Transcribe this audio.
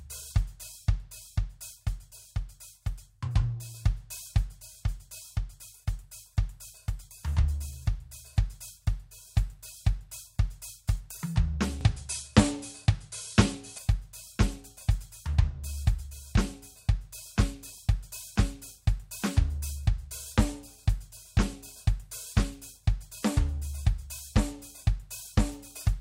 (no speech)